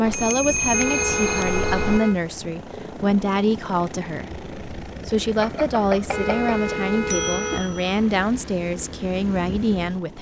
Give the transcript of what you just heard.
Marcella was having a tea party up in the nursery when Daddy called to her. So she left the dollies sitting around the tiny table and ran downstairs carrying Raggedy Ann with her.